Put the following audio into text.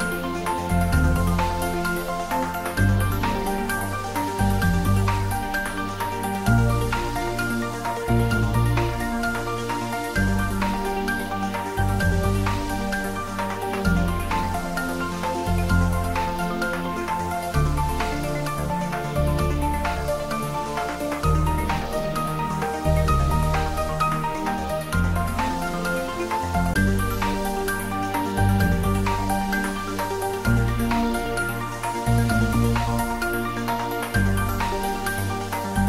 (no speech)